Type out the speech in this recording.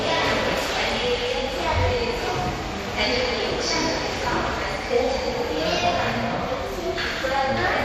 (no speech)